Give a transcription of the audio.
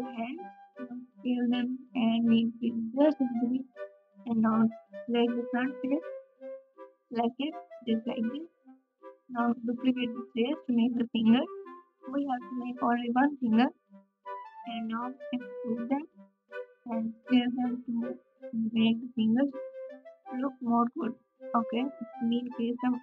hands, feel them and make them just easily and not like the front face, like it, just like this. Now duplicate the place to make the finger. We have to make only one finger and now extrude them and clear them to make the fingers look more good. Okay, we'll create some